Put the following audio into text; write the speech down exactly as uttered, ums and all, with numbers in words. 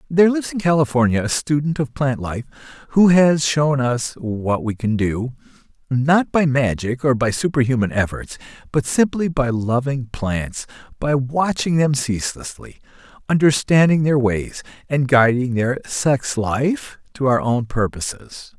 There lives in California a student of plant life who has shown us what we can do, not by magic or by superhuman efforts, but simply by loving plants, by watching them ceaselessly, understanding their ways, and guiding their sex life to our own purposes.